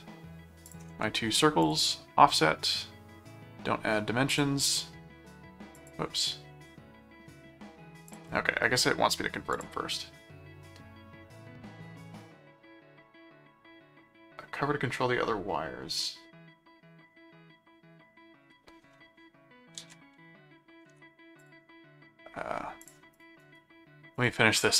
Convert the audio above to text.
my 2 circles, offset, don't add dimensions. Whoops. Okay, I guess it wants me to convert them first. Cover to control the other wires. Let me finish this